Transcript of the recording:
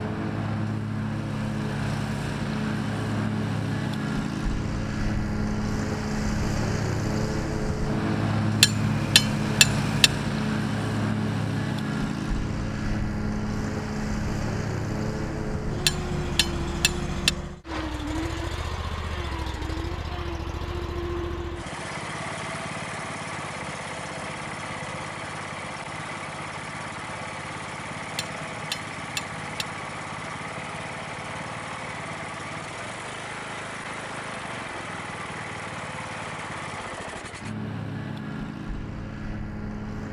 (no speech)